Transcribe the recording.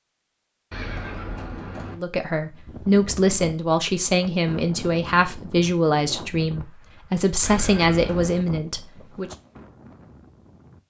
Look at her. Noakes listened while she sang him into a half visualized dream, as obsessing as it was imminent, which